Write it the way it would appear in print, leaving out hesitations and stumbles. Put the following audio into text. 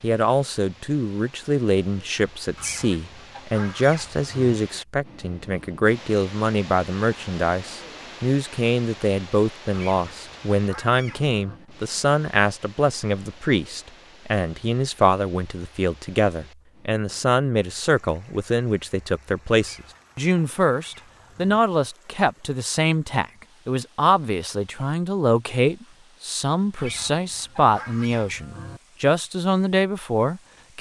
He had also 2 richly laden ships at sea, and just as he was expecting to make a great deal of money by the merchandise, news came that they had both been lost. When the time came, the son asked a blessing of the priest, and he and his father went to the field together, and the son made a circle within which they took their places. June 1st, the Nautilus kept to the same tack. It was obviously trying to locate some precise spot in the ocean. Just as on the day before,